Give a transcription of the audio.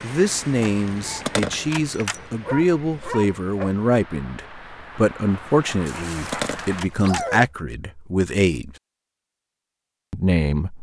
This names a cheese of agreeable flavor when ripened, but unfortunately it becomes acrid with age. Name